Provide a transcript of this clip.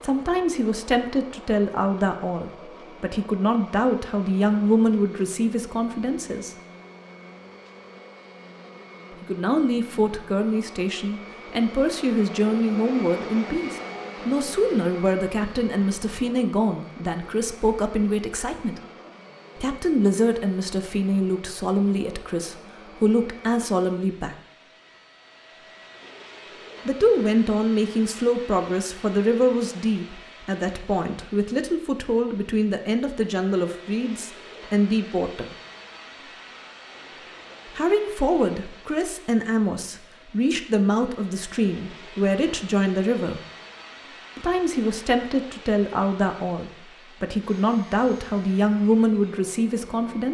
Sometimes he was tempted to tell Auda all, but he could not doubt how the young woman would receive his confidences. He could now leave Fort Kearny station and pursue his journey homeward in peace. No sooner were the captain and Mr. Finney gone than Chris spoke up in great excitement. Captain Blizzard and Mr. Finney looked solemnly at Chris, who looked as solemnly back. The two went on making slow progress, for the river was deep at that point, with little foothold between the end of the jungle of reeds and deep water. Hurrying forward, Chris and Amos reached the mouth of the stream, where it joined the river. Sometimes he was tempted to tell Auda all, but he could not doubt how the young woman would receive his confidence.